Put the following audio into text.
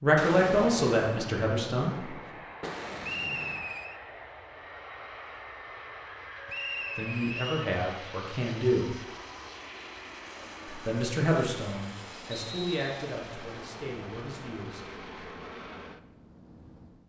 Recollect also that, Mr. Heatherstone. Thing you ever have or can do. That Mr. Heatherstone has fully acted up to what he stated were his views